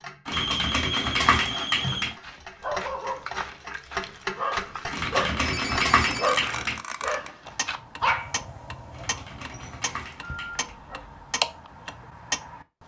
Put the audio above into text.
(no speech)